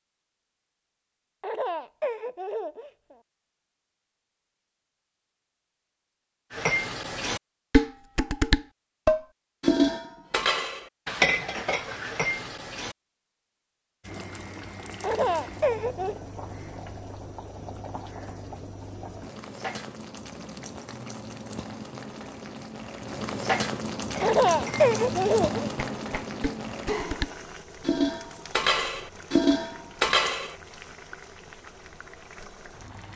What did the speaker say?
(no speech)